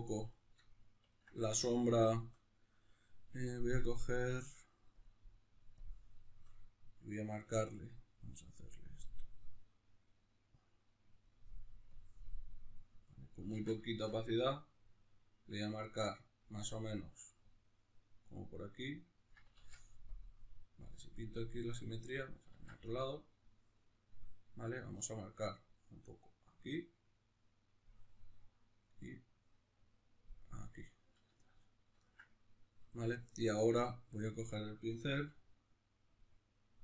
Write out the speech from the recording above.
poco la sombra. Voy a coger... Voy a marcarle. Vamos a hacerle esto. Con muy poquita opacidad. Le voy a marcar más o menos como por aquí. Vale, si pinto aquí la simetría, en el otro lado. Vale, vamos a marcar un poco aquí. Y aquí. Vale, y ahora voy a coger el pincel